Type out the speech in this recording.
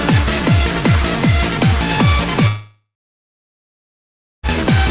(no speech)